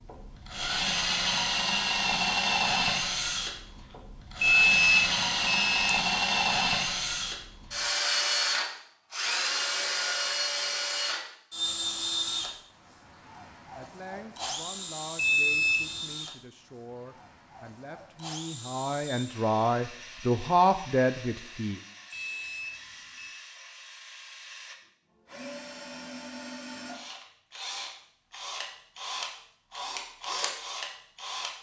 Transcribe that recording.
At length, one large wave took me to the shore and left me high and dry, though half dead with fear.